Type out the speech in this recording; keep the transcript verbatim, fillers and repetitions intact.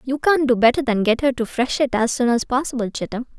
You can't do better than get her to fresh it as soon as possible, Chitam.